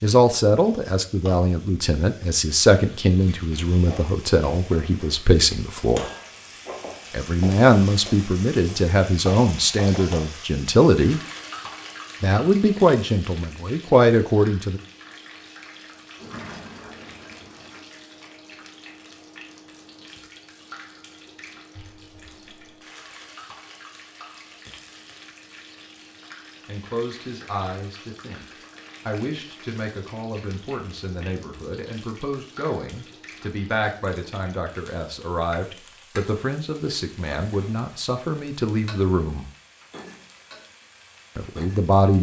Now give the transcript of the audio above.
Is all settled? Asked the valiant lieutenant as his second came into his room at the hotel, where he was pacing the floor. Every man must be permitted to have his own standard of gentility. That would be quite gentlemanly, quite according to the... and closed his eyes to think. I wished to make a call of importance in the neighborhood and proposed going, to be back by the time Dr. S. arrived, but the friends of the sick man would not suffer me to leave the room. I laid the body